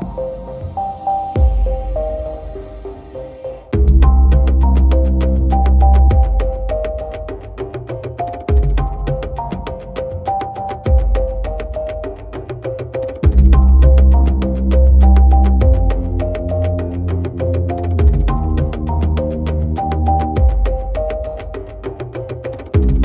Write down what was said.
(no speech)